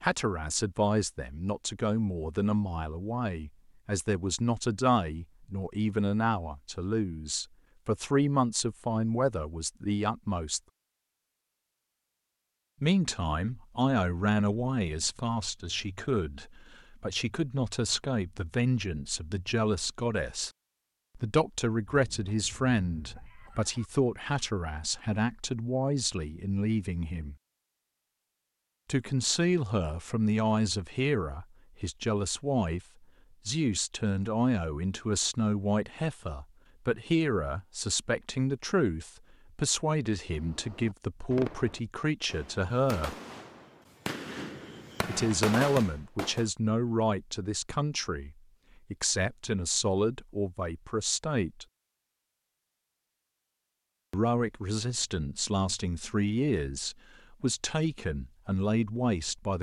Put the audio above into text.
Hatteras advised them not to go more than a mile away, as there was not a day, nor even an hour, to lose, for 3 months of fine weather was the utmost. Meantime, Io ran away as fast as she could, but she could not escape the vengeance of the jealous goddess. The doctor regretted his friend, but he thought Hatteras had acted wisely in leaving him. To conceal her from the eyes of Hera, his jealous wife, Zeus turned Io into a snow-white heifer, but Hera, suspecting the truth, persuaded him to give the poor pretty creature to her. It is an element which has no right to this country, except in a solid or vaporous state. Heroic resistance lasting 3 years was taken and laid waste by the